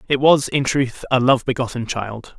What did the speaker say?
It was, in truth, a love-begotten child.